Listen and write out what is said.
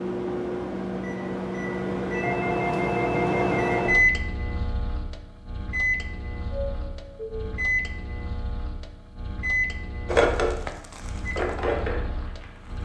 (no speech)